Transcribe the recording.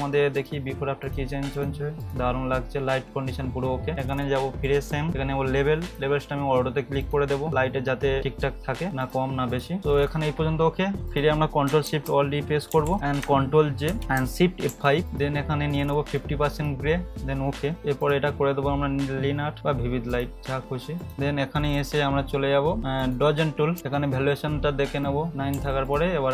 আমাদের দেখি before after কি চেঞ্জ চলছে, দারুণ লাগছে। লাইট কন্ডিশন পুরো ওকে। এখানে যাবো ফিরে সেম, এখানে ওর লেভেলসটা আমি অটোতে ক্লিক করে দেবো, লাইটের যাতে ঠিকঠাক থাকে, না কম না বেশি। তো এখানে এই পর্যন্ত ওকে। ফিরে আমরা control shift all D press করবো and control J and shift F5, দেন এখানে নিয়ে নেবো 50% গ্রে, দেন ওকে। এরপর এটা করে দেবো আমরা লিনার বা ভিভিড লাইট, যা খুশি। দেন এখানে এসে আমরা চলে যাবো ডজ এন্ড টুল, এখানে ভ্যালুয়েশনটা দেখে নেবো 9 থাকার পরে। এবার